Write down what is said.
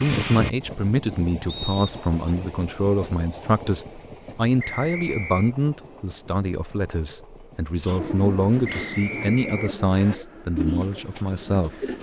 as my age permitted me to pass from under the control of my instructors, I entirely abandoned the study of letters, and resolved no longer to seek any other science than the knowledge of myself.